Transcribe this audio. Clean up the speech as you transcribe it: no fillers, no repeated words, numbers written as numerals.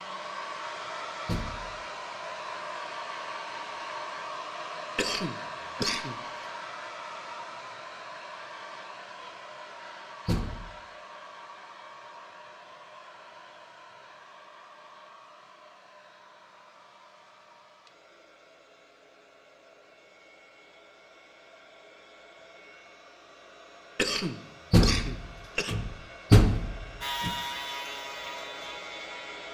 (no speech)